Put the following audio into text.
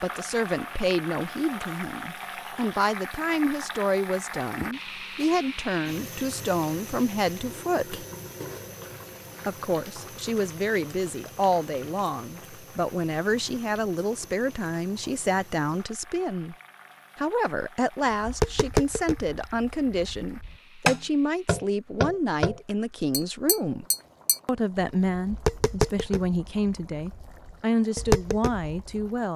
But the servant paid no heed to him, and by the time his story was done, he had turned to stone from head to foot. Of course, she was very busy all day long, but whenever she had a little spare time, she sat down to spin. However, at last she consented on condition that she might sleep one night in the king's room. I thought of that man, especially when he came today. I understood why too well.